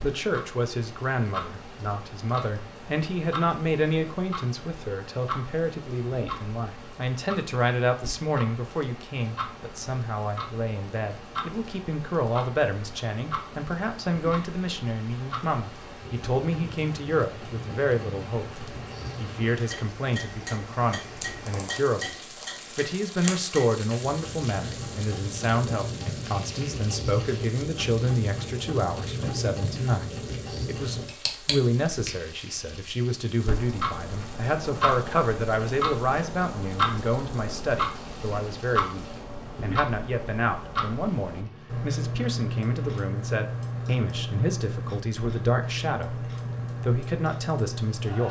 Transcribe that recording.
The Church was his grandmother, not his mother, and he had not made any acquaintance with her till comparatively late in life. I intended to write it out this morning before you came, but somehow I lay in bed. It will keep in curl all the better, Miss Channing, and perhaps I'm going to the missionary meeting with Mamma. He told me he came to Europe with very little hope. He feared his complaint had become chronic and incurable. But he has been restored in a wonderful manner, and is in sound health. Constance then spoke of giving the children the extra 2 hours, from 7 to 9. It was really necessary, she said, if she was to do her duty by them. I had so far recovered that I was able to rise about noon and go into my study, though I was very weak, and had not yet been out, when one morning Mrs. Pearson came into the room and said, Hamish and his difficulties were the dark shadow, though he could not tell this to Mr. Yorke.